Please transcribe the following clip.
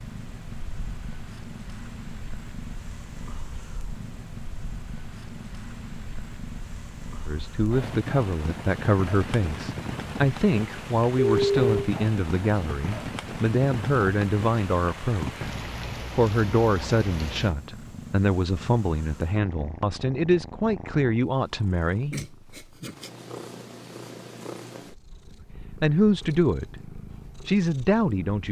To lift the coverlet that covered her face. I think, while we were still at the end of the gallery, Madame heard and divined our approach, for her door suddenly shut, and there was a fumbling at the handle. Austin, it is quite clear you ought to marry. And who's to do it? She's a dowdy, don't you